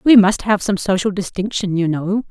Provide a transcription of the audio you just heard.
We must have some social distinction, you know.